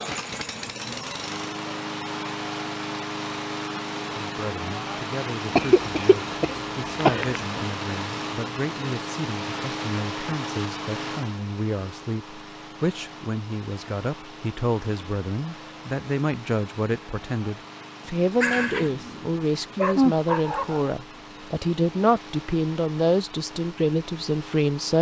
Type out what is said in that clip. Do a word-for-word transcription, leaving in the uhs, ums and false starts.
Brethren, together the truth of the oath, we saw a vision in a dream, but greatly exceeding the customary appearances that come when we are asleep; which, when he was got up, he told his brethren, that they might judge what it portended. Heaven and earth will rescue his mother and Cora, but he did not depend on those distant relatives and friends,